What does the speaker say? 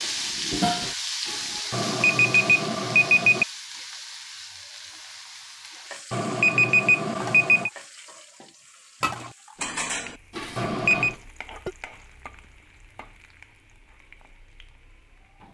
(no speech)